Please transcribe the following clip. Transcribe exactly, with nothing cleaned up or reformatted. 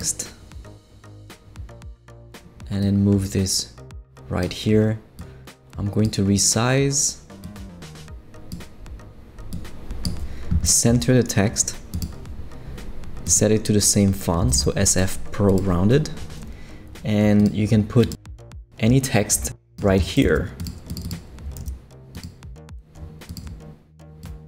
and then move this right here. I'm going to resize, center the text, set it to the same font, so S F Pro Rounded, and you can put any text right here.